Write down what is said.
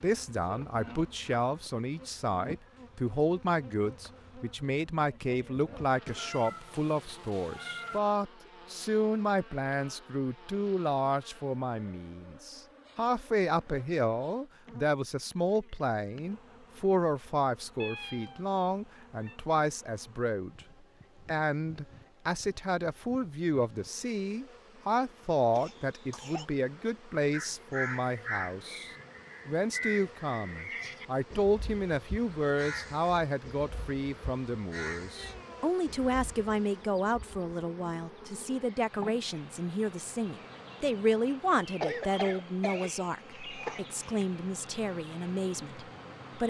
This done, I put shelves on each side to hold my goods, which made my cave look like a shop full of stores. But soon my plans grew too large for my means. Halfway up a hill, there was a small plain, 4 or 5 square feet long and twice as broad. And as it had a full view of the sea, I thought that it would be a good place for my house. "Whence do you come?" I told him in a few words how I had got free from the Moors. "Only to ask if I may go out for a little while to see the decorations and hear the singing." "They really wanted it, that old Noah's Ark," exclaimed Miss Terry in amazement. "But